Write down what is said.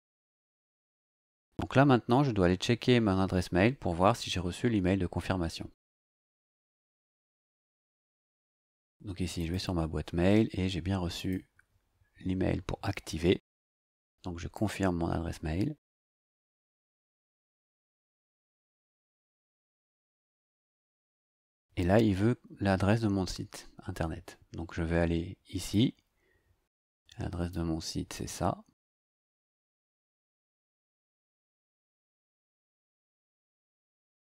Donc là maintenant, je dois aller checker mon adresse mail pour voir si j'ai reçu l'email de confirmation. Donc ici, je vais sur ma boîte mail et j'ai bien reçu l'email pour activer. Donc je confirme mon adresse mail. Et là, il veut l'adresse de mon site internet. Donc je vais aller ici. L'adresse de mon site, c'est ça.